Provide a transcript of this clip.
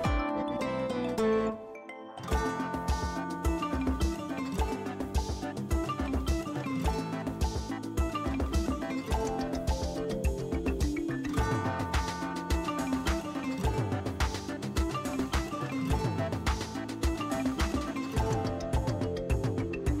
(no speech)